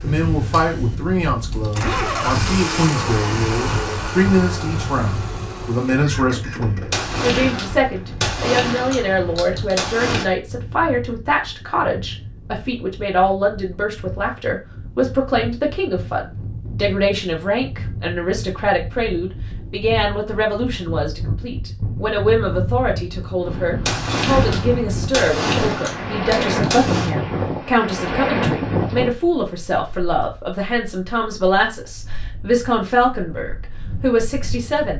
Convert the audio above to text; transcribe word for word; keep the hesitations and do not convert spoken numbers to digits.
Men will fight with three ounce gloves. Marquis of Queensberry rules. Three minutes to each round, with a minute's rest between. In James the Second, a young millionaire lord who had during the night set fire to a thatched cottage, a feat which made all London burst with laughter, was proclaimed the king of fun. Degradation of rank, an aristocratic prelude, began what the revolution was to complete. When a whim of authority took hold of her, she called it giving a stir with Holker, the Duchess of Buckingham, Countess of Coventry, made a fool of herself for love of the handsome Thomas Bellasis, Viscount Falconberg, who was sixty-seven